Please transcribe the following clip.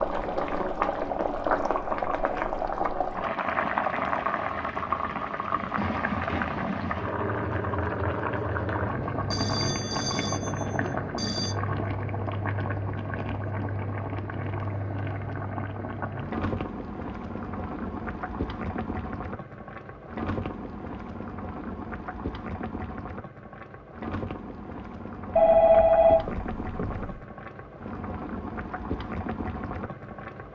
(no speech)